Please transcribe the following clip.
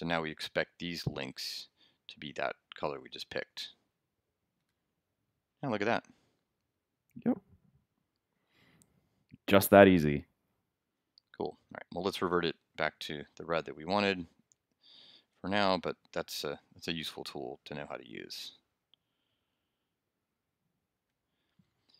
So now we expect these links to be that color we just picked. And look at that. Yep. Just that easy. Cool. All right. Well, let's revert it back to the red that we wanted for now, but that's a useful tool to know how to use.